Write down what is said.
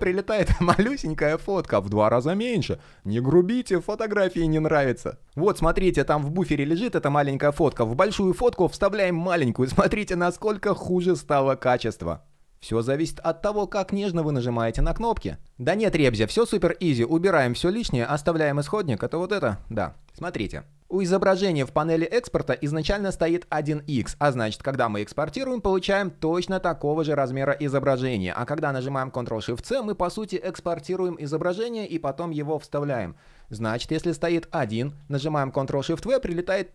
прилетает малюсенькая фотка в 2 раза меньше. Не грубите, фотографии не нравятся. Вот, смотрите, там в буфере лежит эта маленькая фотка. В большую фотку вставляем маленькую. Смотрите, насколько хуже стало качество. Все зависит от того, как нежно вы нажимаете на кнопки. Да нет, ребзя, все супер изи. Убираем все лишнее, оставляем исходник. Это вот это, да. Смотрите. У изображения в панели экспорта изначально стоит 1х, а значит, когда мы экспортируем, получаем точно такого же размера изображения. А когда нажимаем Ctrl-Shift-C, мы по сути экспортируем изображение и потом его вставляем. Значит, если стоит 1, нажимаем Ctrl-Shift-V, прилетает